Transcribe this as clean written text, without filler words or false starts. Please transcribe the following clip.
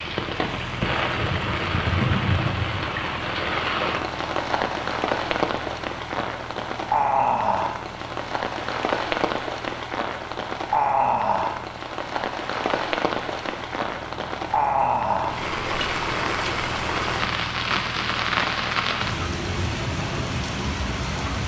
(no speech)